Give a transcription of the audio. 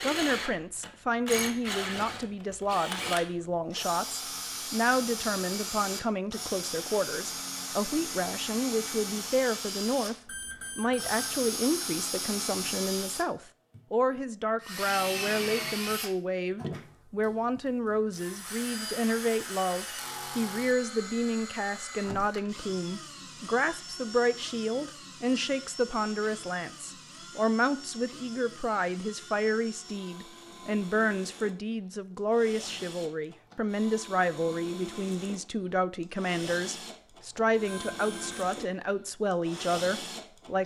Governor Prince, finding he was not to be dislodged by these long shots, now determined upon coming to closer quarters. A wheat ration, which would be fair for the North, might actually increase the consumption in the South. O'er his dark brow, where late the myrtle waved, where wanton roses breathed enervate love, he rears the beaming casque and nodding plume, grasps the bright shield, and shakes the ponderous lance, or mounts with eager pride his fiery steed, and burns for deeds of glorious chivalry. Tremendous rivalry between these two doughty commanders, striving to outstrut and outswell each other, like